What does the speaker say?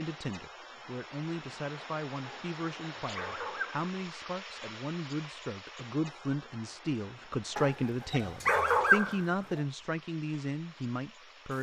into Tinder, were it only to satisfy one feverish inquiry how many sparks at one good stroke a good flint and steel could strike into the tail of it. Think ye not that in striking these in, he might